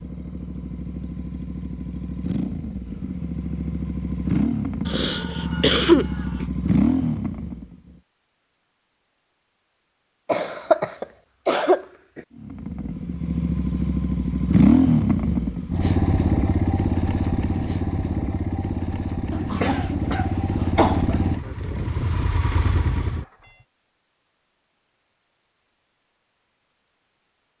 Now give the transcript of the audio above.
(no speech)